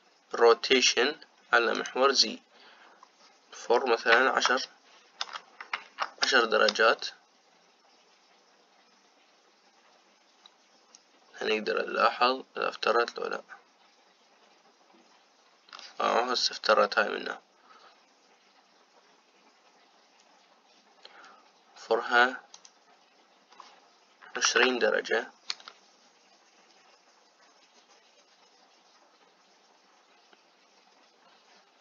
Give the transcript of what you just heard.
روتيشن على محور زي فور مثلا 10 درجات. هنقدر نلاحظ إذا افترت لو لا. هسه افترت هاي منها. فرها 20 درجة.